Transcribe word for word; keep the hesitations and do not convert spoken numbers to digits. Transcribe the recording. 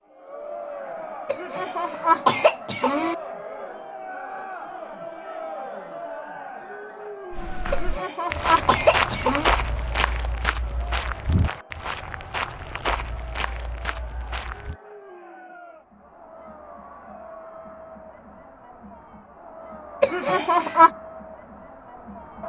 (no speech)